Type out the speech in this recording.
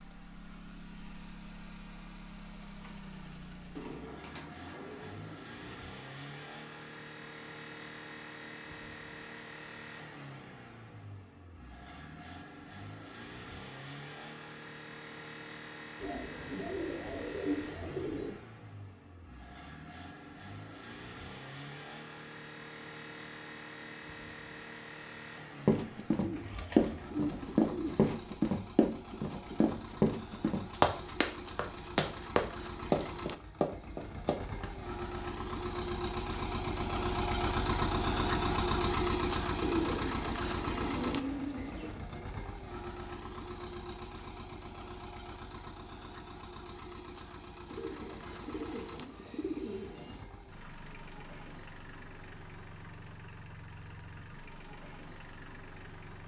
(no speech)